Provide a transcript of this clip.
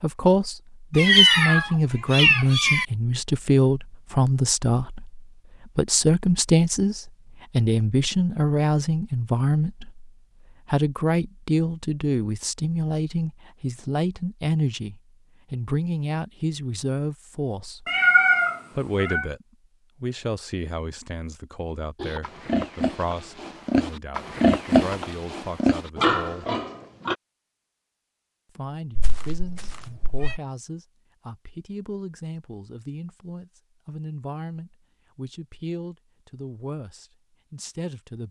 Of course, there was the making of a great merchant in Mr. Field from the start, but circumstances and ambition-arousing environment had a great deal to do with stimulating his latent energy and bringing out his reserve force. But wait a bit. We shall see how he stands the cold out there. The frost, no doubt, will drive the old fox out of his hole. Find in prisons and poorhouses are pitiable examples of the influence of an environment which appealed to the worst instead of to the